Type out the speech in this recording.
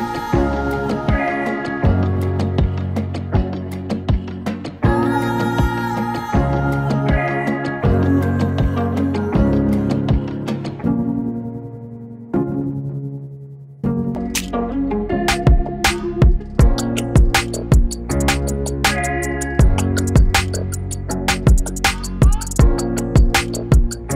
(no speech)